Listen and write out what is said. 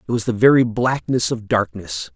It was the very blackness of darkness.